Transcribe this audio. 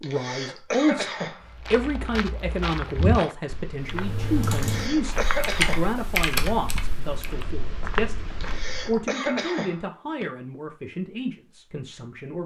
rise also. Every kind of economic wealth has potentially two kinds of uses: to gratify wants, thus fulfill its destiny, or to be converted into higher and more efficient agents, consumption or